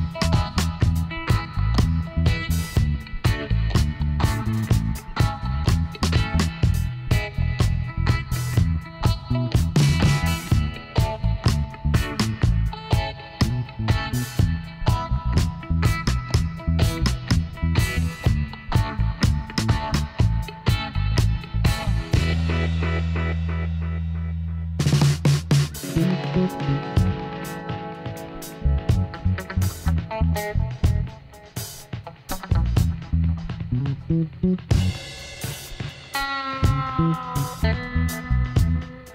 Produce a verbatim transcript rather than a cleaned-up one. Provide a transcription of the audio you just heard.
(no speech)